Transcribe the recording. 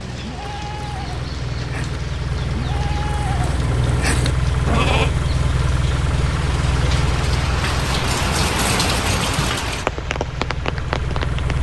(no speech)